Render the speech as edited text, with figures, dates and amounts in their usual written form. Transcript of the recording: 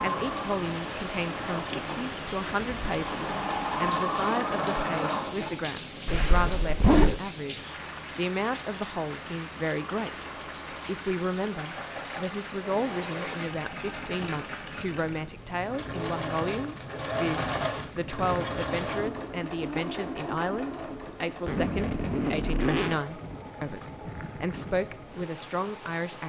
as each volume contains from 60 to 100 pages, and the size of the page lithograph is rather less than average. The amount of the whole seems very great, if we remember that it was all written in about 15 months. 2 romantic tales in 1 volume, with The 12 Adventurers and the Adventures in Ireland, April 2nd, 1829, and spoke with a strong Irish accent.